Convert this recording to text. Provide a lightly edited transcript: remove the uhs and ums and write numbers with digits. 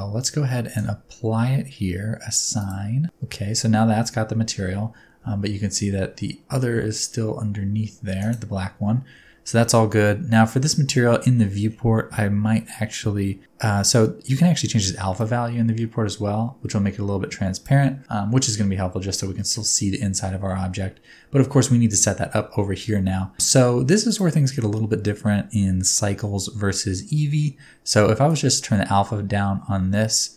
Let's go ahead and apply it here, assign. Okay, so now that's got the material, but you can see that the other is still underneath there, the black one. So that's all good. Now for this material in the viewport, I might actually, so you can actually change this alpha value in the viewport as well, which will make it a little bit transparent, which is going to be helpful just so we can still see the inside of our object. But of course we need to set that up over here now. So this is where things get a little bit different in Cycles versus Eevee. So if I was just to turn the alpha down on this,